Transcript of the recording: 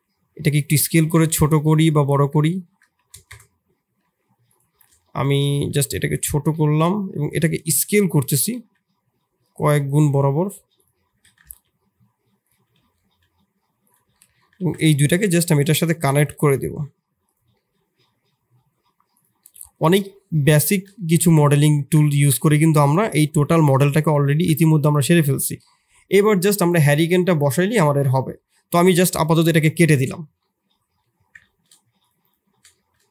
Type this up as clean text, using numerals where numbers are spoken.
এটাকে একটু স্কেল করে ছোট করি বা বড় করি। আমি জাস্ট এটাকে ছোট করলাম এবং এটাকে স্কেল করতেছি কয়েক গুণ বরাবর, এবং এই দুইটাকে জাস্ট আমি এটার সাথে কানেক্ট করে দেব। অনেক বেসিক কিছু মডেলিং টুল ইউজ করে কিন্তু আমরা এই টোটাল মডেলটাকে অলরেডি ইতিমধ্যে আমরা সেরে ফেলছি। এবার জাস্ট আমরা হ্যারিকেনটা বসাইলেই আমাদের হবে। তো আমি জাস্ট আপাতত এটাকে কেটে দিলাম।